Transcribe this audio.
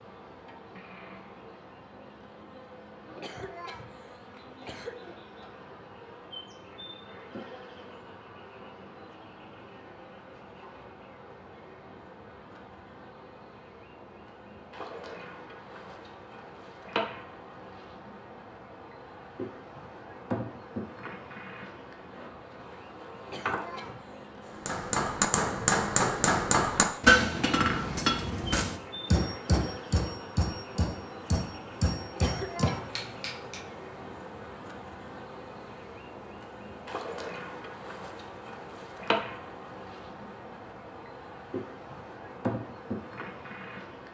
(no speech)